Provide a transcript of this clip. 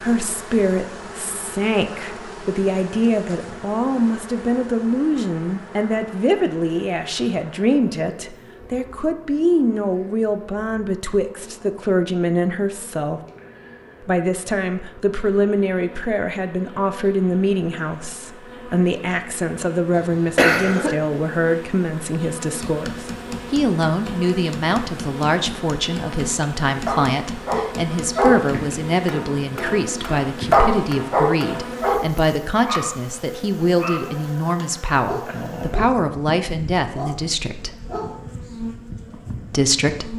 Her spirit sank with the idea that all must have been a delusion, and that vividly as she had dreamed it, there could be no real bond betwixt the clergyman and herself. By this time, the preliminary prayer had been offered in the meeting house, and the accents of the Reverend Mr. Dimmesdale were heard commencing his discourse. He alone knew the amount of the large fortune of his sometime client, and his fervor was inevitably increased by the cupidity of greed and by the consciousness that he wielded an enormous power, the power of life and death in the district.